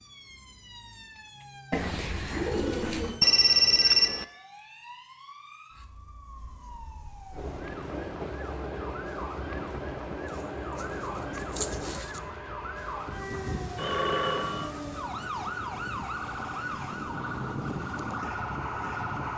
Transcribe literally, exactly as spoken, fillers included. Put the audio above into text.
(no speech)